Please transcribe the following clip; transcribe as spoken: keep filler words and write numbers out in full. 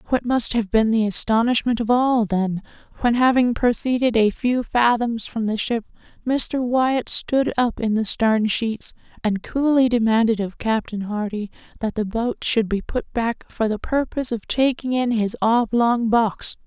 What must have been the astonishment of all, then, when, having proceeded a few fathoms from the ship, Mister Wyatt stood up in the stern sheets, and coolly demanded of Captain Hardy that the boat should be put back for the purpose of taking in his oblong box.